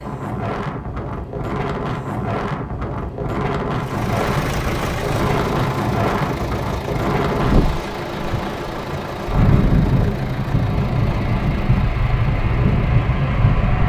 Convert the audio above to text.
(no speech)